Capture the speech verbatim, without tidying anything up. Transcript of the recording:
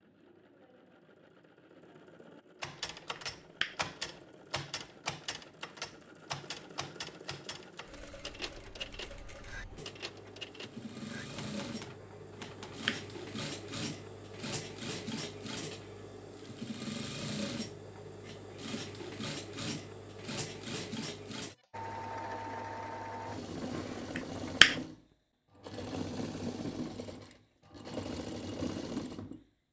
(no speech)